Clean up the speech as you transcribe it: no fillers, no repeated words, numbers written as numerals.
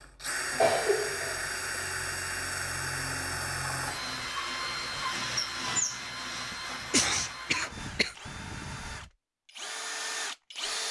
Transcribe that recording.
(no speech)